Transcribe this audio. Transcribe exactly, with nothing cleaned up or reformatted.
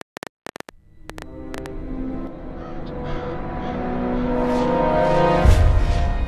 (no speech)